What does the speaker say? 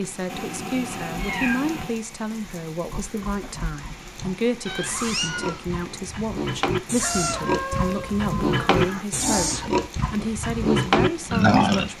He said to excuse her, would he mind please telling her what was the right time? And Gertie could see him taking out his watch, listening to it and looking up and clearing his throat. And he said he was very sorry his watch